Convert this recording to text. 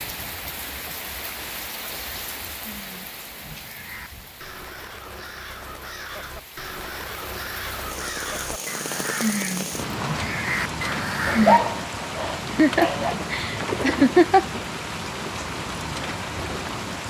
(no speech)